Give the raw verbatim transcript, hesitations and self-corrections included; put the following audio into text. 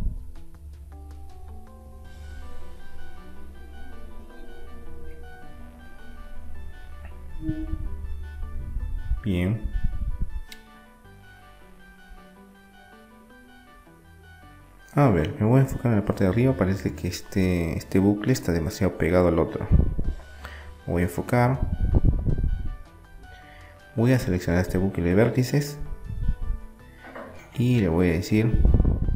饼，a ver, me voy a enfocar en la parte de arriba. Parece que este, este bucle está demasiado pegado al otro. Voy a enfocar, voy a seleccionar este bucle de vértices y le voy a decir